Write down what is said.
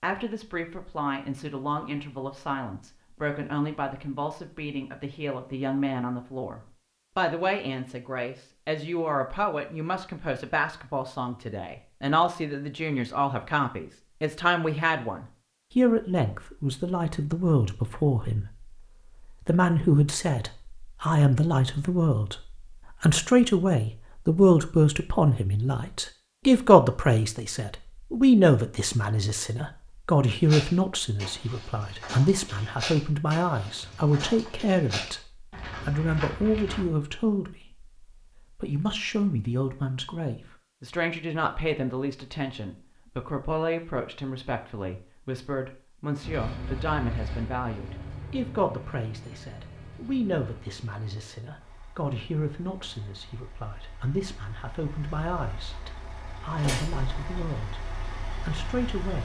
After this brief reply ensued a long interval of silence, broken only by the convulsive beating of the heel of the young man on the floor. "By the way, Anne," said Grace, "as you are a poet, you must compose a basketball song today, and I'll see that the juniors all have copies. It's time we had one." Here at length was the light of the world before him. The man who had said, "I am the light of the world." And straightway the world burst upon him in light. "Give God the praise," they said. "We know that this man is a sinner." "God heareth not sinners," he replied, "and this man hath opened my eyes. I will take care of it, and remember all that you have told me. But you must show me the old man's grave." The stranger did not pay them the least attention, but Cropole approached him respectfully, whispered, "Monsieur, the diamond has been valued." "Give God the praise," they said. "We know that this man is a sinner." "God heareth not sinners," he replied, "and this man hath opened my eyes. I am the light of the world." And straightway